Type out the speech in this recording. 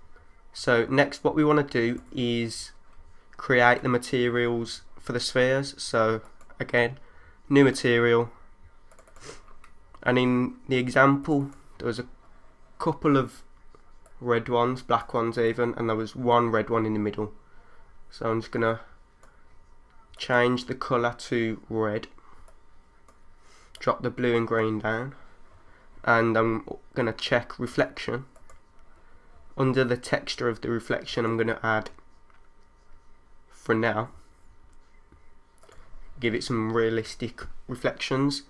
So next what we want to do is create the materials for the spheres. So again, new material, and in the example there was a couple of red ones, black ones even, and there was one red one in the middle. So I'm just gonna change the colour to red, drop the blue and green down, and I'm gonna check reflection. Under the texture of the reflection I'm gonna add, for now, give it some realistic reflections.